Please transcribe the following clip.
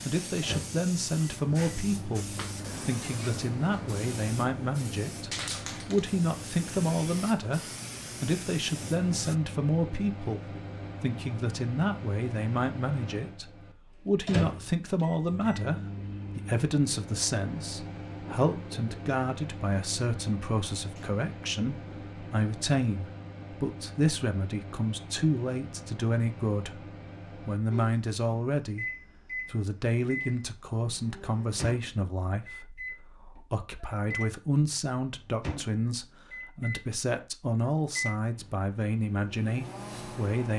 and if they should then send for more people, thinking that in that way they might manage it, would he not think them all the madder? And if they should then send for more people, thinking that in that way they might manage it, would he not think them all the madder? The evidence of the sense, helped and guarded by a certain process of correction, I retain, but this remedy comes too late to do any good, when the mind is already, through the daily intercourse and conversation of life, occupied with unsound doctrines and beset on all sides by vain imagining, way they